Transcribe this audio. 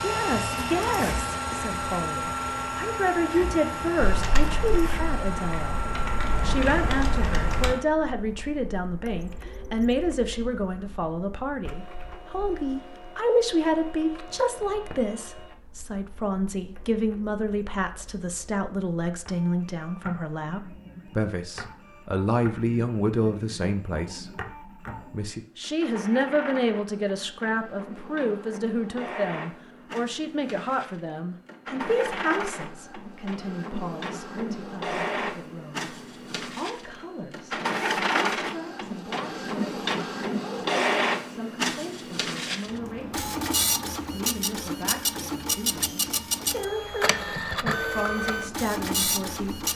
Yes, said Polly. I'd rather you did first. I truly had, Adela. She ran after her, for Adela had retreated down the bank and made as if she were going to follow the party. Polly, I wish we had a baby just like this, sighed Phronsie, giving motherly pats to the stout little legs dangling down from her lap. Bevis, a lively young widow of the same place. Missy. She has never been able to get a scrap of proof as to who took them, or she'd make it hot for them. And these houses, continued Polly, squinting up at the room, all colors, and black, some complaints among the races, even Mr. Baxter, too. Phronsie, staggering towards you.